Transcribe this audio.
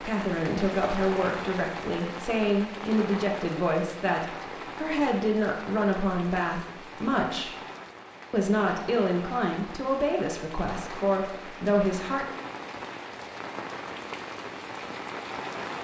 Catherine took up her work directly, saying in a dejected voice that her head did not run upon Bath much. He was not ill inclined to obey this request, for though his heart